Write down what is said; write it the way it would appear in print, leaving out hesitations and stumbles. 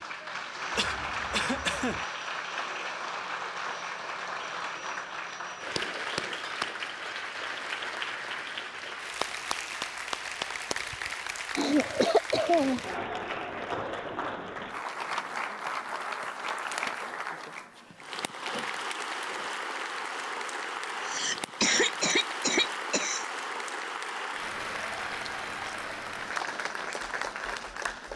(no speech)